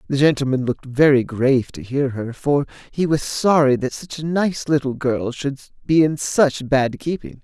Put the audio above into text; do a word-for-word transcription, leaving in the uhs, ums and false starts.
The gentleman looked very grave to hear her, for he was sorry that such a nice little girl should be in such bad keeping.